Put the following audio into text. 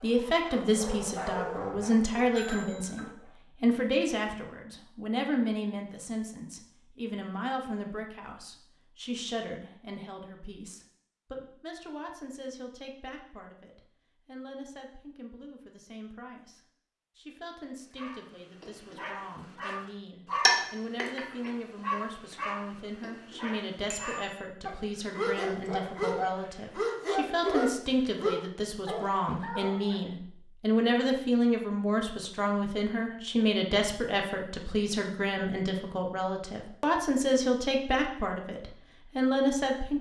The effect of this piece of doggerel was entirely convincing, and for days afterwards, whenever Minnie meant The Simpsons, even a mile from the brick house, she shuddered and held her peace. "But Mr. Watson says he'll take back part of it and let us have pink and blue for the same price." She felt instinctively that this was wrong and mean, and whenever the feeling of remorse was strong within her, she made a desperate effort to please her grim and difficult relative. She felt instinctively that this was wrong and mean, and whenever the feeling of remorse was strong within her, she made a desperate effort to please her grim and difficult relative. "Watson says he'll take back part of it and let us have pink